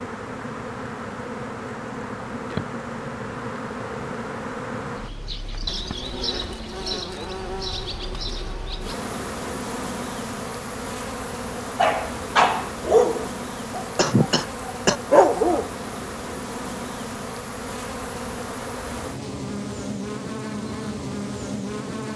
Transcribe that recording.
(no speech)